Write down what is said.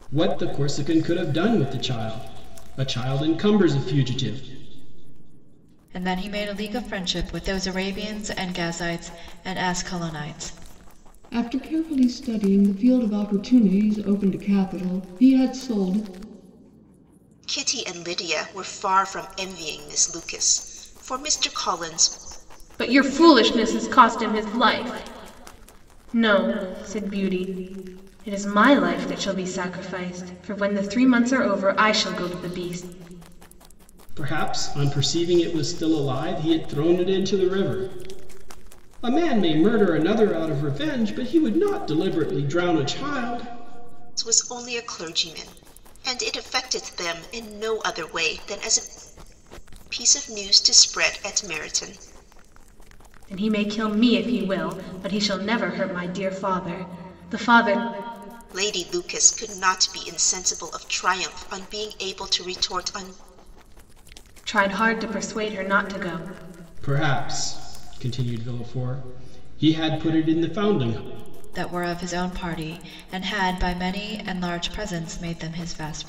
What the Corsican could have done with the child. A child encumbers a fugitive. And then he made a league of friendship with those Arabians and Gazites and Ascalonites. After carefully studying the field of opportunities open to capital, he had sold. Kitty and Lydia were far from envying Miss Lucas, for Mr. Collins. But your foolishness has cost him his life. No, said Beauty. It is my life that shall be sacrificed, for when the 3 months are over, I shall go to the beast. Perhaps, on perceiving it was still alive, he had thrown it into the river. A man may murder another out of revenge, but he would not deliberately drown a child. It was only a clergyman, and it affected them in no other way than as a piece of news to spread at Meryton. And he may kill me if he will, but he shall never hurt my dear father. The father... Lady Lucas could not be insensible of triumph on being able to retort on... Tried hard to persuade her not to go. Perhaps, continued Villefort, he had put it in the foundling that were of his own party, and had by many and large presents made them his fast